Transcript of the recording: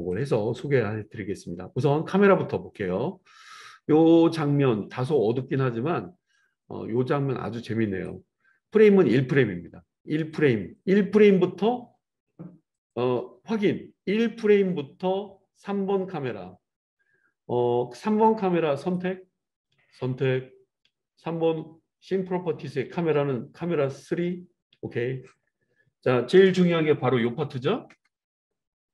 해서 소개해 드리겠습니다. 우선 카메라부터 볼게요. 이 장면 다소 어둡긴 하지만 이 장면 아주 재밌네요. 프레임은 1프레임입니다. 1프레임부터 확인. 1프레임부터 3번 카메라. 3번 카메라 선택. 3번 씬 프로퍼티스의 카메라는 카메라 3. 오케이. 자, 제일 중요한 게 바로 이 파트죠.